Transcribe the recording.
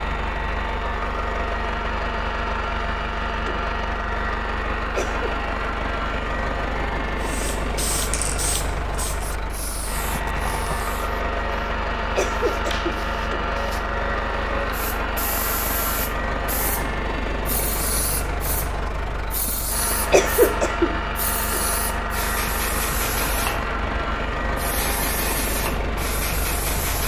(no speech)